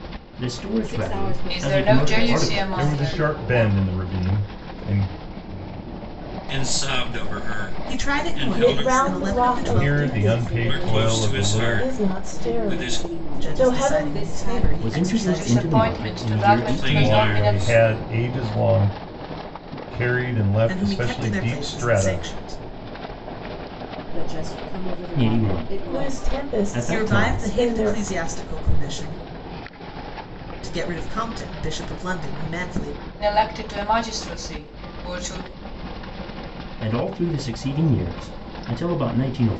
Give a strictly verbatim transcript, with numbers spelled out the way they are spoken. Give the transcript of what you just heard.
The storage value. Is there no J U C M on there? There was a sharp bend in the ravine. And, and sobbed over her. He tried it and held her near the unpaved coil of the river. With his was introduced into the market in the year had ages long carried and left and especially deep strata. Yeah, it was Tempest. He revived the hidden ecclesiastical commission to get rid of Compton, Bishop of London, who manfully elected to a magistracy, or to and all through the succeeding years, until about nineteen oh